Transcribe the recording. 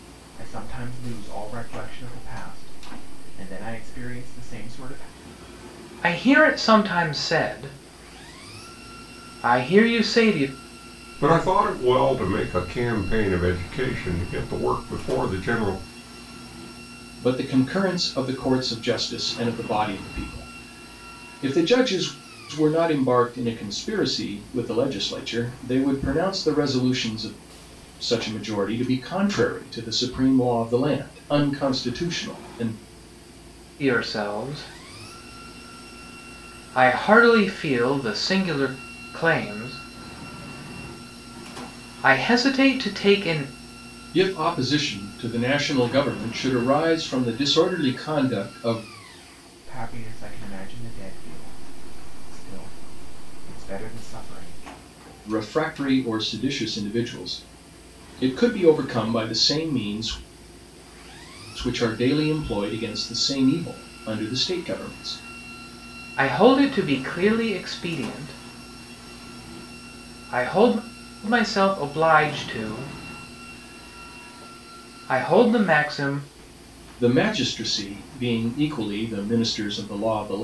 I sometimes lose all recollection of the past, and then I experience the same sort of... I hear it sometimes said. I hear you say to... But I thought it well to make a campaign of education to get the work before the general... But the concurrence of the courts of justice and of the body of the people. If the judges were not embarked in a conspiracy with the legislature, they would pronounce the resolutions of such a majority to be contrary to the supreme law of the land, unconstitutional, and... Yourselves. I heartily feel the singular claims. I hesitate to take in... If opposition to the national government should arise from the disorderly conduct of... Happiness I can imagine the dead feel. Still, it's better than suffering. Refractory or seditious individuals. It could be overcome by the same means which are daily employed against the same evil under the state governments. I hold it to be clearly expedient. I hold myself obliged to. I hold the maxim, the magistracy being equally the ministers of the law of the